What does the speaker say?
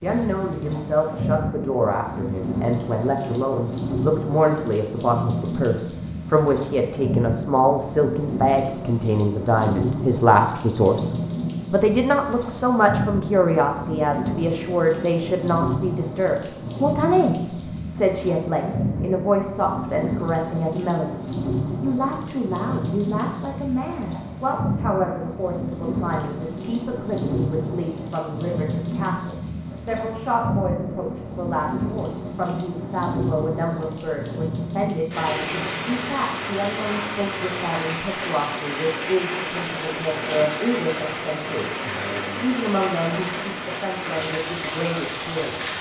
The unknown himself shut the door after him, and, when left alone, looked mournfully at the bottom of the purse, from which he had taken a small silken bag containing the diamond, his last resource. But they did not look so much from curiosity as to be assured they should not be disturbed. "Montalais," said she at length, in a voice soft and caressing as a melody, "you laugh too loud, you laugh like a man." Whilst, however, the horses were climbing the steep acclivity which leads from the river to the castle, several shop boys approached the last horse, from whose saddle bow a number of birds were suspended by a few caps. The unknown spoke with that impetuosity which is the principal character of English accentuation, even among men who speak the French language with great experience.